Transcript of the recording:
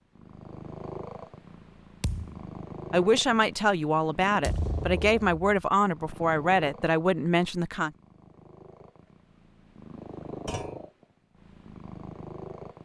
I wish I might tell you all about it, but I gave my word of honor before I read it that I wouldn't mention the